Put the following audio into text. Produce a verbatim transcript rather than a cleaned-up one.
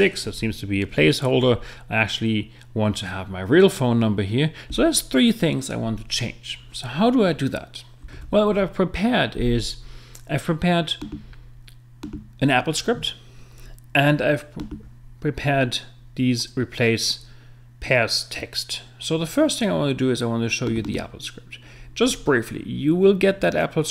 six, that seems to be a placeholder. I actually want to have my real phone number here. So that's three things I want to change. So how do I do that? Well, what I've prepared is I've prepared an Apple script, and I've prepared these replace pairs text. So the first thing I want to do is I want to show you the Apple script. Just briefly, you will get that Apple